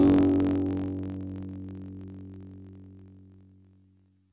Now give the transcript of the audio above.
(no speech)